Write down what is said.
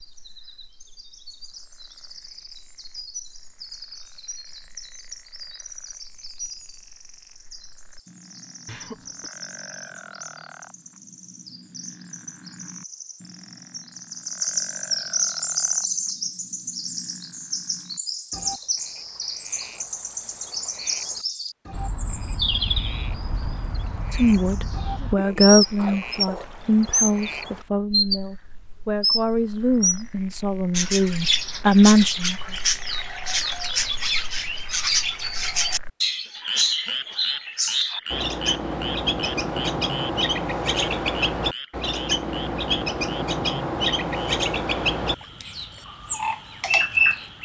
Wood, where a gurgling flood impels the foamy mill, where quarries loom in solemn gloom, a mansion.